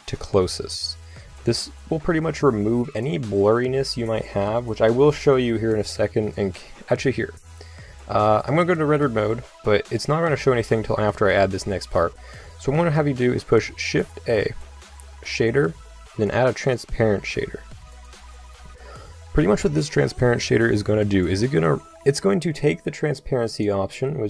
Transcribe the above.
to closest. This will pretty much remove any blurriness you might have, which I will show you here in a second, and actually here. I'm going to go to rendered mode, but it's not going to show anything until after I add this next part. So what I'm going to have you do is push Shift A, shader, then add a transparent shader. Pretty much what this transparent shader is going to do is it's going to take the transparency option,